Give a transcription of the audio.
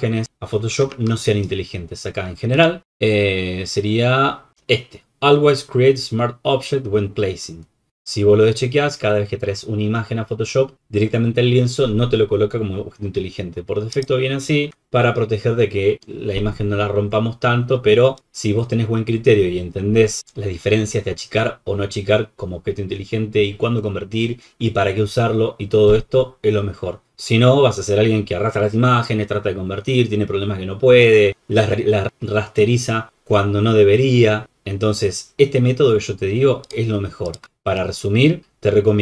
a Photoshop no sean inteligentes. Acá en general sería este. Always create smart object when placing. Si vos lo deschequeás, cada vez que traes una imagen a Photoshop, directamente el lienzo no te lo coloca como objeto inteligente. Por defecto viene así para proteger de que la imagen no la rompamos tanto, pero si vos tenés buen criterio y entendés las diferencias de achicar o no achicar como objeto inteligente y cuándo convertir y para qué usarlo y todo esto, es lo mejor. Si no, vas a ser alguien que arrastra las imágenes, trata de convertir, tiene problemas que no puede, las rasteriza cuando no debería. Entonces, este método que yo te digo es lo mejor. Para resumir, te recomiendo